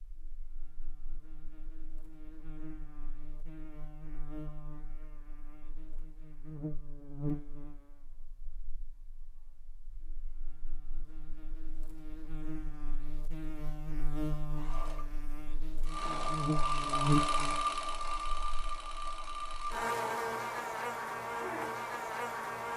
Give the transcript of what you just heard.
(no speech)